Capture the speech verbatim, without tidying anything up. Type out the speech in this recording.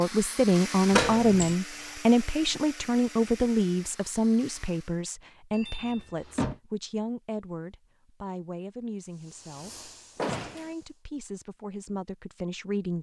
was sitting on an ottoman and impatiently turning over the leaves of some newspapers and pamphlets which young Edward, by way of amusing himself, was tearing to pieces before his mother could finish reading